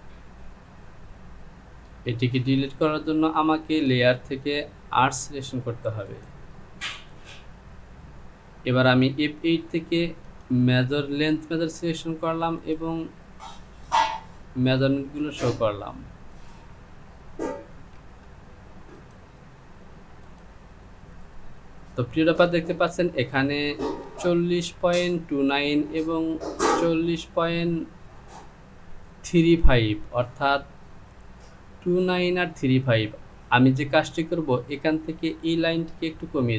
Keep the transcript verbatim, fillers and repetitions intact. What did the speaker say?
এটিকে ডিলিট করার জন্য আমাকে লেয়ার থেকে আর্ট সিলেকশন করতে হবে। এবার আমি এফ এইট থেকে মেজর লেন্থ মেজর সিলেকশন করলাম এবং মেজারমেন্টগুলো শো করলাম। তো প্রিয় ব্যাপার দেখতে পাচ্ছেন এখানে চল্লিশ পয়েন্ট টু নাইন এবং চল্লিশ পয়েন্ট থ্রি ফাইভ অর্থাৎ টু নাইন আর থ্রি ফাইভ। আমি যে কাজটি করব এখান থেকে এই লাইনটিকে একটু কমিয়ে